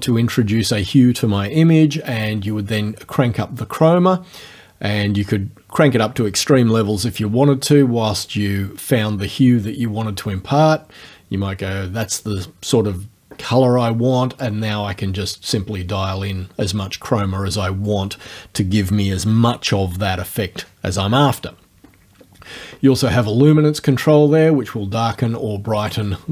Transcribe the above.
to introduce a hue to my image, and you would then crank up the chroma, and you could crank it up to extreme levels if you wanted to whilst you found the hue that you wanted to impart. You might go, that's the sort of color I want, and now I can just simply dial in as much chroma as I want to give me as much of that effect as I'm after. You also have a luminance control there, which will darken or brighten